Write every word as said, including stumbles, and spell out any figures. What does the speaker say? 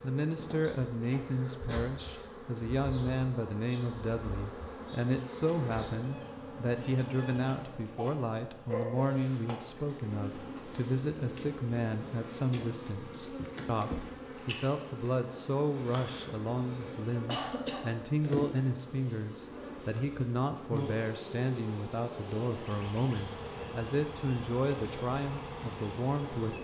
The minister of Nathan's parish was a young man by the name of Dudley, and it so happened that he had driven out before light on the morning we have spoken of, to visit a sick man at some distance. Stop. He felt the blood so rush along his limbs and tingle in his fingers, that he could not forbear standing without the door for a moment, as if to enjoy the triumph of the warmth with